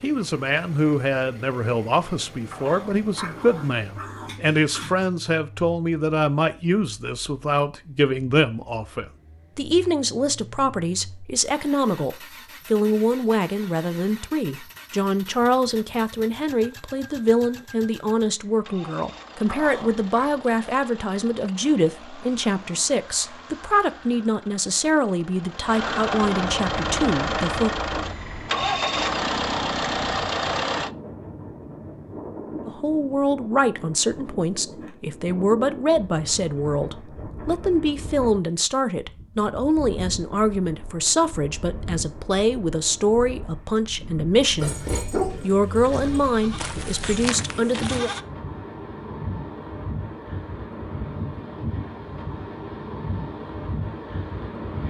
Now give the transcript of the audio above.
He was a man who had never held office before, but he was a good man, and his friends have told me that I might use this without giving them offense. The evening's list of properties is economical, filling one wagon rather than 3. John Charles and Catherine Henry played the villain and the honest working girl. Compare it with the Biograph advertisement of Judith in Chapter 6. The product need not necessarily be the type outlined in Chapter 2, the foot. The whole world right on certain points, if they were but read by said world. Let them be filmed and started, not only as an argument for suffrage, but as a play with a story, a punch, and a mission. Your Girl and Mine is produced under the direction.